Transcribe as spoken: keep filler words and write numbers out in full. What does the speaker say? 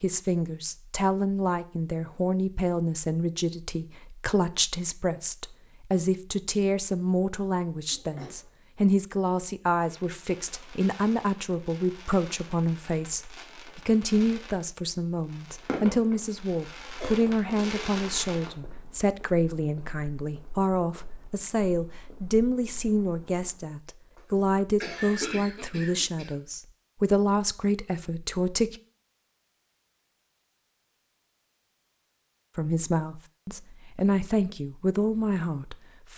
His fingers, talon-like in their horny paleness and rigidity, clutched his breast, as if to tear some mortal anguish thence, and his glassy eyes were fixed in unutterable reproach upon her face. He continued thus for some moments, until Missus Ward, putting her hand upon his shoulder, said gravely and kindly: "Far off, a sail, dimly seen or guessed at, glided ghost-like through the shadows." With a last great effort to articulate from his mouth, "and I thank you with all my heart